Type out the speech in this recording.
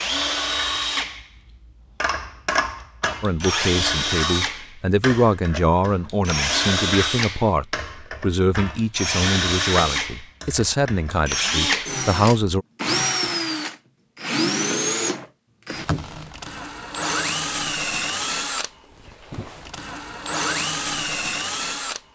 and bookcase and table, and every rug and jar and ornament seemed to be a thing apart, preserving each its own individuality. It's a saddening kind of street. The houses are...